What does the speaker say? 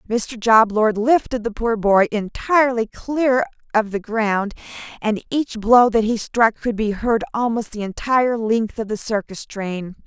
Mr. Job Lord lifted the poor boy entirely clear of the ground, and each blow that he struck could be heard almost the entire length of the circus train.